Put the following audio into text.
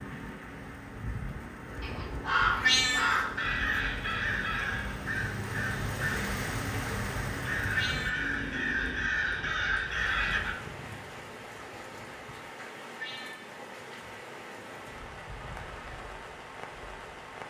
(no speech)